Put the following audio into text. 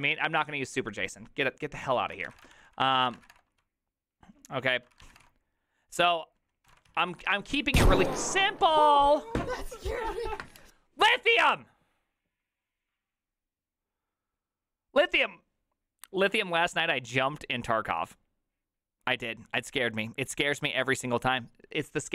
mean, I'm not going to use Super Jason. Get the hell out of here. Okay. So, I'm keeping it really simple. That scared me. Lithium! Lithium last night, I jumped in Tarkov. I did. It scared me. It scares me every single time. It's the